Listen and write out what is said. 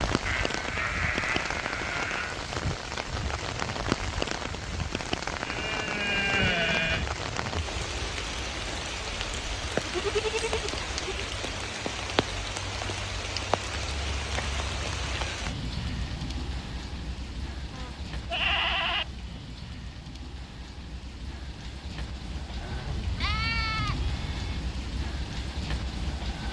(no speech)